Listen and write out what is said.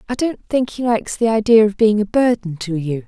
I don't think he likes the idea of being a burden to you.